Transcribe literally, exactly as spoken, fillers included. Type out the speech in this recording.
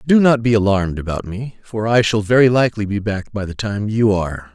Do not be alarmed about me, for I shall very likely be back by the time you are.